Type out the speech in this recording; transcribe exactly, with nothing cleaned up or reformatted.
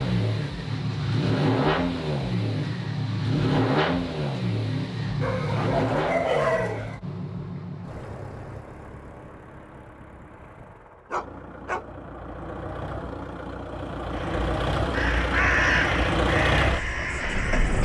(no speech)